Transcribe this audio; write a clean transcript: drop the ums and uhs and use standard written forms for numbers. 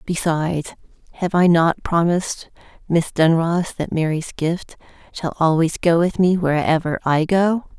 Besides, have I not promised Miss Dunross that Mary's gift shall always go with me wherever I go?